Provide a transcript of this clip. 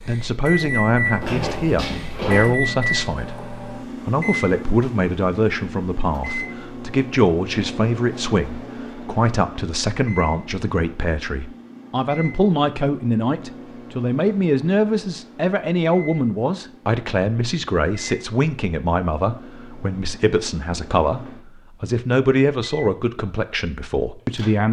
And supposing I am happiest here, we are all satisfied. And Uncle Philip would have made a diversion from the path to give George his favourite swing, quite up to the second branch of the great pear tree. I've had 'em pull my coat in the night, till they made me as nervous as ever any old woman was. I declare Mrs. Gray sits winking at my mother when Miss Ibbotson has a colour, as if nobody ever saw a good complexion before. To the